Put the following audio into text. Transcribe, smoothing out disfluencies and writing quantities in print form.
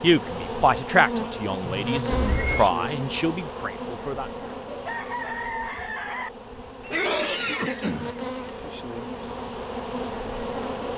You can be quite attractive to young ladies. Try, and she'll be grateful for that.